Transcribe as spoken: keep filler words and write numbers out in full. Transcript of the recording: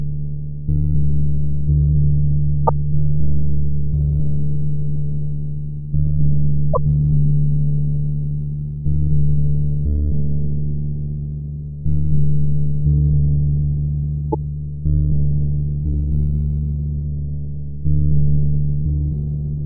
(no speech)